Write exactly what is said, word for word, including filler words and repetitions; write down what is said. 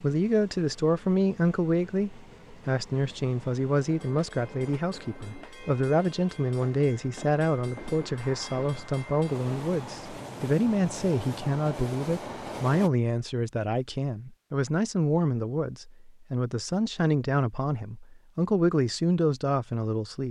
"Will you go to the store for me, Uncle Wiggily?" asked Nurse Jane Fuzzy Wuzzy, the muskrat lady housekeeper, of the rabbit gentleman one day as he sat out on the porch of his hollow stump bungalow in the woods. If any man say he cannot believe it, my only answer is that I can. It was nice and warm in the woods, and with the sun shining down upon him, Uncle Wiggily soon dozed off in a little sleep.